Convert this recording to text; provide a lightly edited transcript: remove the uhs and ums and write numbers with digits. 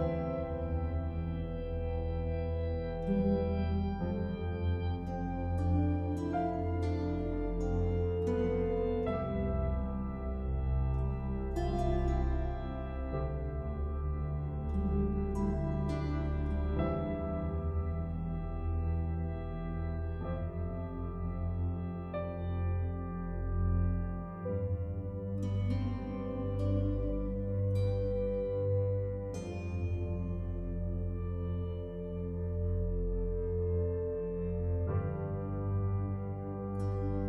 (no speech)